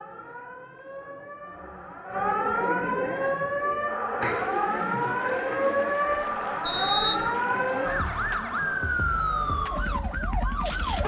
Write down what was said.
(no speech)